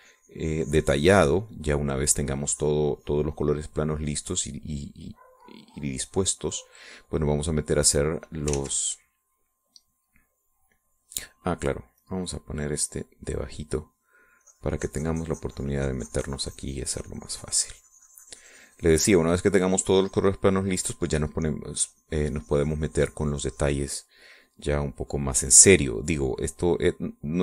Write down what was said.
detallado, ya una vez tengamos todos los colores planos listos y dispuestos. Bueno, vamos a meter a hacer los... claro, vamos a poner este debajito para que tengamos la oportunidad de meternos aquí y hacerlo más fácil. Le decía, una vez que tengamos todos los colores planos listos, pues ya nos podemos meter con los detalles ya un poco más en serio. Digo, esto no